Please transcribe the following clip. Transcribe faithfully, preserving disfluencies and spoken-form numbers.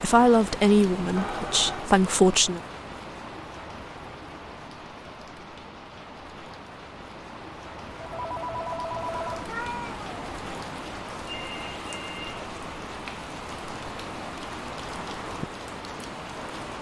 If I loved any woman, which if I'm fortunate,